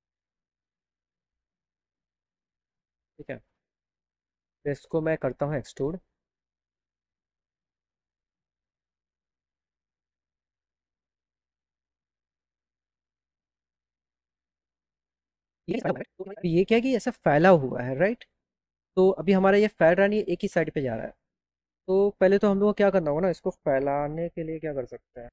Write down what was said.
ठीक है। फिर इसको मैं करता हूँ एक्सट्रूड। ये क्या है कि ऐसा फैला हुआ है, राइट। तो अभी हमारा ये फैल रहा नहीं, एक ही साइड पे जा रहा है। तो पहले तो हम लोग को क्या करना होगा ना, इसको फैलाने के लिए क्या कर सकते हैं,